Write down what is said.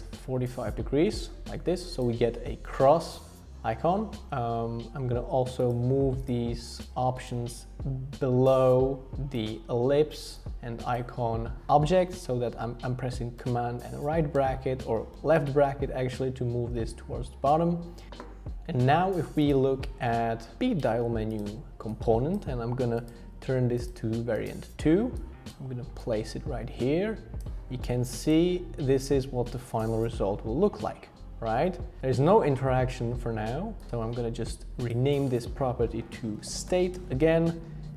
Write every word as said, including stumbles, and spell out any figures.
forty-five degrees like this, so we get a cross icon. Um, I'm gonna also move these options below the ellipse and icon object so that I'm, I'm pressing command and right bracket or left bracket actually to move this towards the bottom. And now if we look at speed dial menu component, and I'm gonna turn this to variant two, I'm gonna place it right here. You can see this is what the final result will look like, right? There's no interaction for now, so I'm gonna just rename this property to state again.